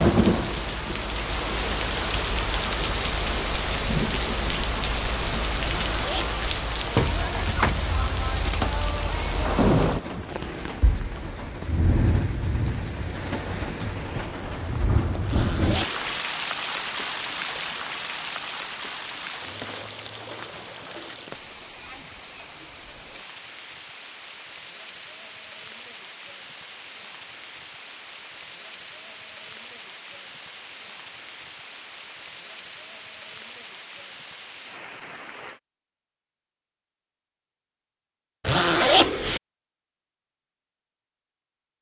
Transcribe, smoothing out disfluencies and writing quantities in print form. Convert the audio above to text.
(no speech)